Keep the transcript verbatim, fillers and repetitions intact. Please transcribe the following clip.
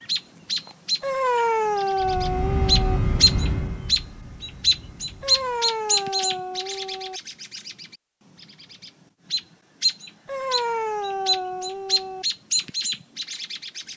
(no speech)